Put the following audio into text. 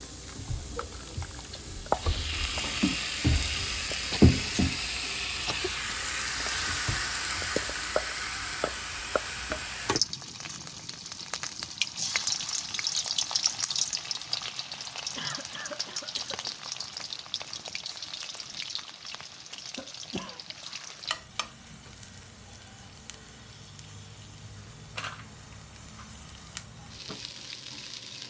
(no speech)